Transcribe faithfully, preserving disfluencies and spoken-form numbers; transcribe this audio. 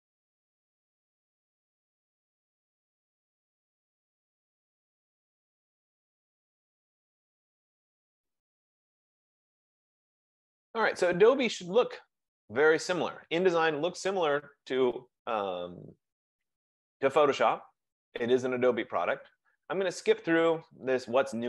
All right, so Adobe should look very similar. InDesign looks similar to, um, to Photoshop. It is an Adobe product. I'm going to skip through this what's new